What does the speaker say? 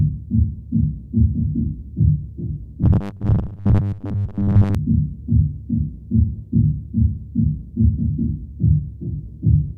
(no speech)